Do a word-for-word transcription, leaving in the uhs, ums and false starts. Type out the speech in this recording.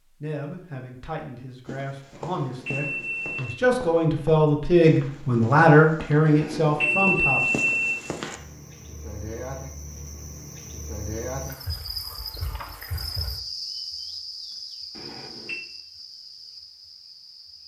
Neb, having tightened his grasp on his stick, was just going to fell the pig when the latter, tearing itself from Topsy.